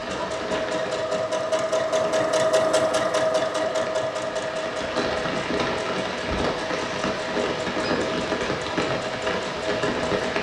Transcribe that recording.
(no speech)